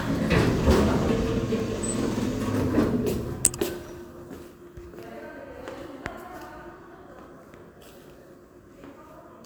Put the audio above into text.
(no speech)